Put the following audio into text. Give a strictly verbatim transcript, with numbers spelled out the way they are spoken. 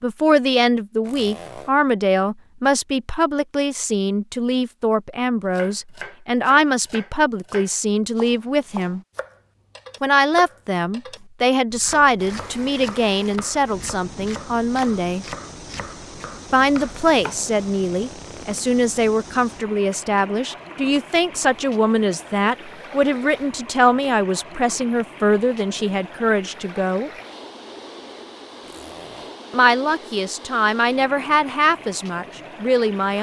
Before the end of the week, Armadale must be publicly seen to leave Thorpe Ambrose, and I must be publicly seen to leave with him. When I left them, they had decided to meet again and settled something on Monday. "Find the place," said Neelie, as soon as they were comfortably established. "Do you think such a woman as that would have written to tell me I was pressing her further than she had courage to go? My luckiest time, I never had half as much, really my